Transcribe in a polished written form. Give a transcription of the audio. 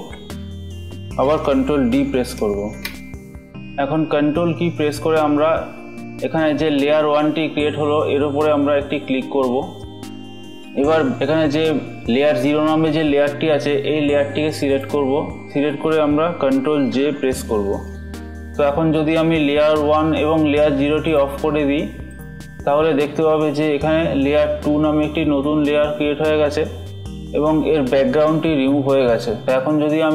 আবার control D press করব। এখন কন্ট্রোল কি প্রেস করে আমরা এখানে যে লেয়ার 1টি ক্রিয়েট হলো এর উপরে আমরা একটি ক্লিক করব। এবার এখানে যে লেয়ার 0 নামে যে লেয়ারটি আছে এই লেয়ারটিকে সিলেক্ট করব। সিলেক্ট করে আমরা কন্ট্রোল জে প্রেস করব। তো এখন যদি আমি লেয়ার 1 এবং লেয়ার 0টি অফ করে দিই তাহলে দেখতে পাবে যে এখানে লেয়ার 2 নামে একটি নতুন লেয়ার ক্রিয়েট হয়ে গেছে এবং এর ব্যাকগ্রাউন্ডটি রিমুভ হয়ে গেছে। তো এখন যদি